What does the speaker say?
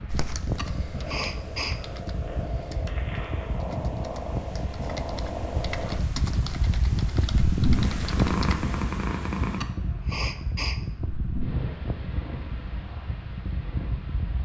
(no speech)